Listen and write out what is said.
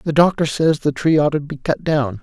The doctor says the tree ought to be cut down.